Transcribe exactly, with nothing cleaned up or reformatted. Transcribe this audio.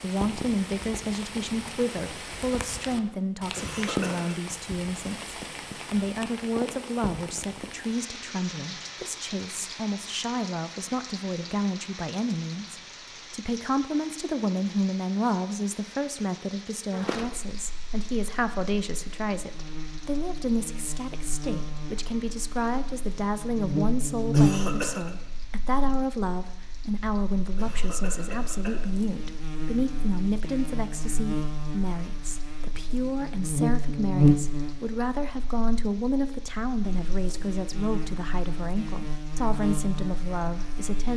The wanton and vigorous vegetation quivered, full of strength and intoxication around these two innocents, and they uttered words of love which set the trees to trembling. This chaste, almost shy love was not devoid of gallantry by any means. To pay compliments to the woman whom a man loves is the first method of bestowing caresses, and he is half audacious who tries it. They lived in this ecstatic state, which can be described as the dazzling of one soul by another soul. At that hour of love, an hour when voluptuousness is absolutely mute, beneath the omnipotence of ecstasy, Marius, the pure and seraphic Marius, would rather have gone to a woman of the town than have raised Cosette's robe to the height of her ankle. Sovereign symptom of love is a